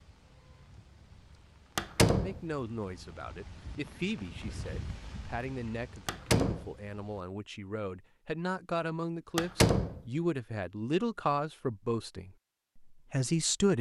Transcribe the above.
Make no noise about it. If Phoebe, she said, patting the neck of the beautiful animal on which she rode, had not got among the cliffs, you would have had little cause for boasting. As he stood